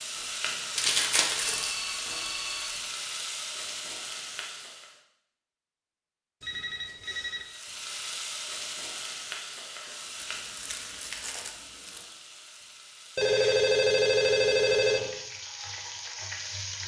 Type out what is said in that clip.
(no speech)